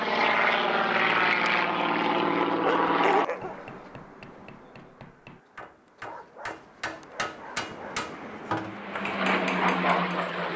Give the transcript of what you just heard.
(no speech)